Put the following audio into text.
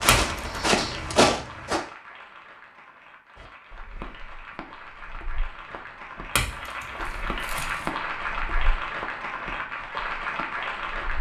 (no speech)